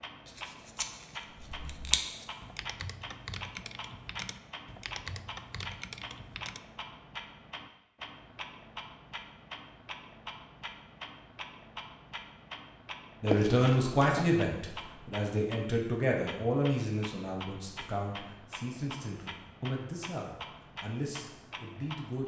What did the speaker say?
The return was quite an event, and as they entered together, all uneasiness on Albert's account ceased instantly. "Home at this hour? Unless it be to go